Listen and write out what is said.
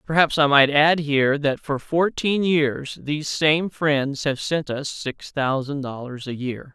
Perhaps I might add here that for 14 years, these same friends have sent us $6,000 a year.